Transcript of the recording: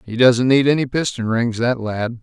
He doesn't need any piston rings, that lad.